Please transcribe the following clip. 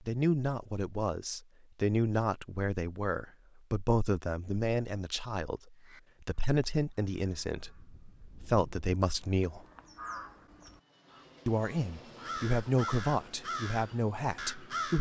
They knew not what it was, they knew not where they were, but both of them, the man and the child, the penitent and the innocent, felt that they must kneel. "You are in. You have no cravat. You have no hat.